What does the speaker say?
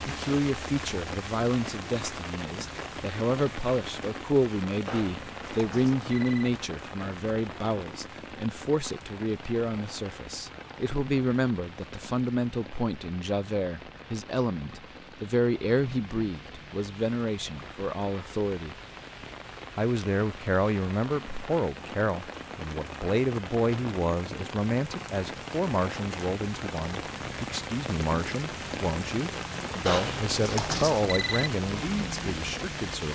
The peculiar feature of the violence of destiny is that however polished or cool we may be, they wring human nature from our very bowels and force it to reappear on the surface. It will be remembered that the fundamental point in Javert, his element, the very air he breathed, was veneration for all authority. I was there with Carol, you remember? Poor old Carol. And what a blade of a boy he was, as romantic as 4 Martians rolled into one. Excuse me, Martian, won't you? Well, I said a fellow like Rangan leads a restricted sort of